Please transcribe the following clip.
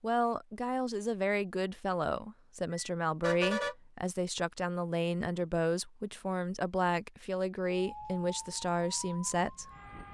"Well, Giles is a very good fellow," said Mr. Melbury, as they struck down the lane under boughs which formed a black filigree in which the stars seemed set.